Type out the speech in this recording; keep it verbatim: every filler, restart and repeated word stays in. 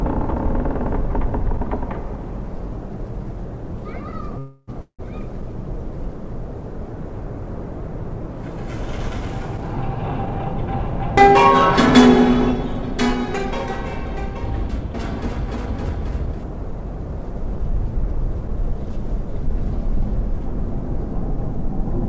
(no speech)